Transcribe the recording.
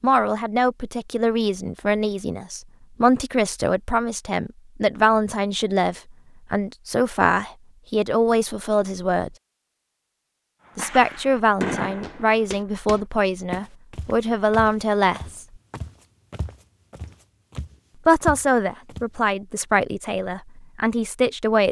Morrel had no particular reason for uneasiness. Monte Cristo had promised him that Valentine should live, and so far he had always fulfilled his word. The spectre of Valentine rising before the poisoner would have alarmed her less. "But also that," replied the sprightly tailor, and he stitched away